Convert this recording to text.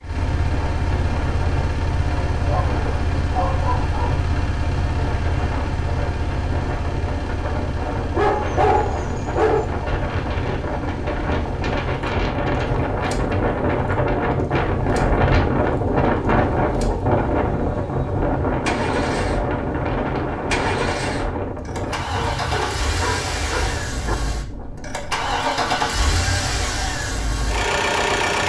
(no speech)